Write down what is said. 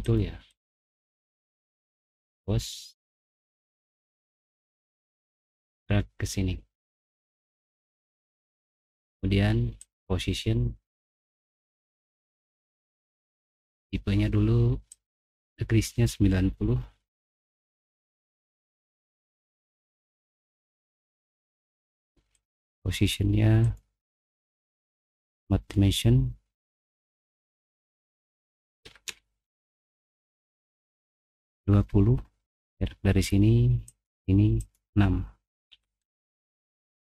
Betul ya, bos. Drag ke sini, kemudian position, tipenya dulu degrees-nya 90, positionnya math dimension, jarak dari sini ini 6.